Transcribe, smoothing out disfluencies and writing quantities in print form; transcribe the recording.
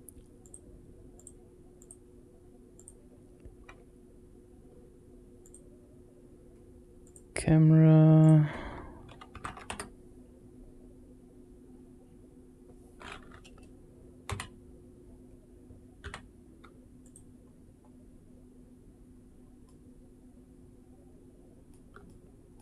Camera.